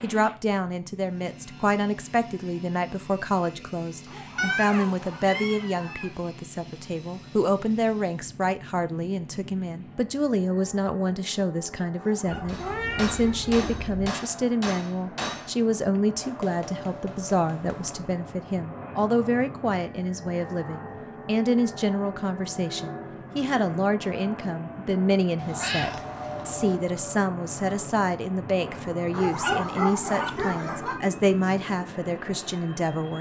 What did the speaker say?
He dropped down into their midst quite unexpectedly the night before college closed, and found them with a bevy of young people at the supper table, who opened their ranks right heartily and took him in. But Julia was not one to show this kind of resentment, and since she had become interested in Manuel, she was only too glad to help the bazaar that was to benefit him. Although very quiet in his way of living and in his general conversation, he had a larger income than many in his set. See that a sum was set aside in the bank for their use in any such plans as they might have for their Christian Endeavor work.